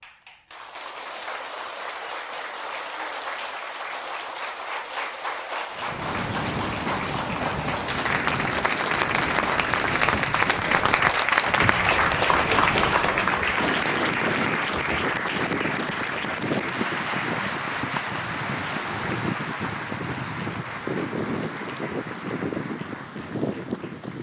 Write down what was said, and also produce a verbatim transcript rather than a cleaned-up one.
(no speech)